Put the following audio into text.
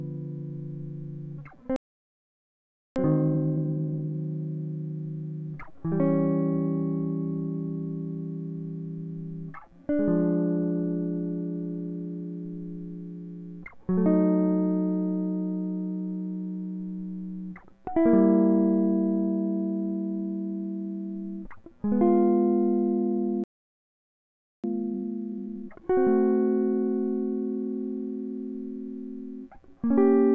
(no speech)